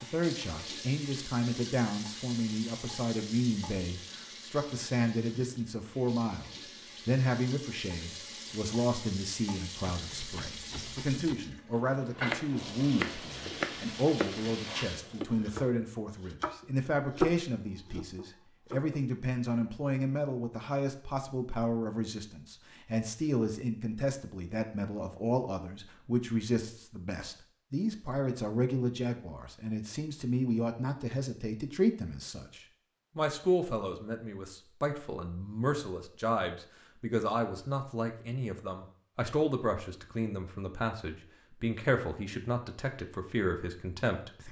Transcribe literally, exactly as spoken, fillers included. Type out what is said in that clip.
The third shot, aimed this time at the downs forming the upper side of Union Bay, struck the sand at a distance of four miles, then having ricocheted, was lost in the sea in a cloud of spray. The contusion, or rather the contused wound, an oval below the chest between the third and fourth ribs. In the fabrication of these pieces, everything depends on employing a metal with the highest possible power of resistance, and steel is incontestably that metal of all others which resists the best. These pirates are regular jaguars, and it seems to me we ought not to hesitate to treat them as such. My schoolfellows met me with spiteful and merciless jibes, because I was not like any of them. I stole the brushes to clean them from the passage, being careful he should not detect it for fear of his contempt.